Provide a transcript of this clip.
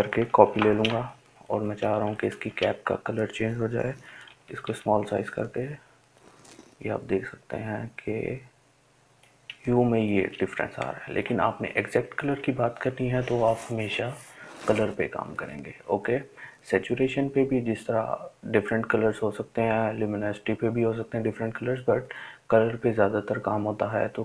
करके कॉपी ले लूँगा और मैं चाह रहा हूँ कि इसकी कैप का कलर चेंज हो जाए। इसको स्मॉल साइज़ करके ये आप देख सकते हैं कि ह्यू में ये डिफरेंस आ रहा है। लेकिन आपने एग्जैक्ट कलर की बात करनी है तो आप हमेशा कलर पे काम करेंगे। ओके, सैचुरेशन पे भी जिस तरह डिफरेंट कलर्स हो सकते हैं, ल्यूमिनोसिटी पे भी हो सकते हैं डिफरेंट कलर्स, बट कलर पे ज़्यादातर काम होता है। तो